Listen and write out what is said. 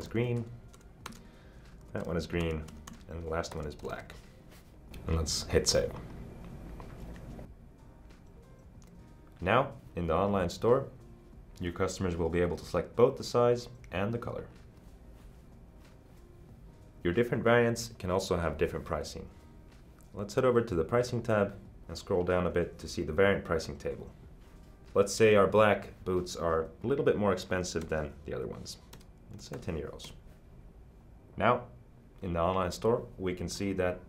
is green, that one is green, and the last one is black. And let's hit save. Now, in the online store, your customers will be able to select both the size and the color. Your different variants can also have different pricing. Let's head over to the pricing tab and scroll down a bit to see the variant pricing table. Let's say our black boots are a little bit more expensive than the other ones. Let's say 10 euros. Now, in the online store, we can see that